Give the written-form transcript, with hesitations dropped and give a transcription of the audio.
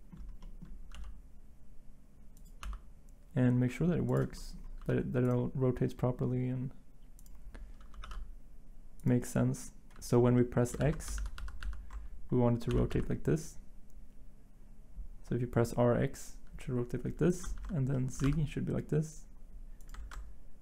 and make sure that it works, that it rotates properly and makes sense. So when we press X, we want it to rotate like this. So if you press RX, it should rotate like this, and then Z should be like this.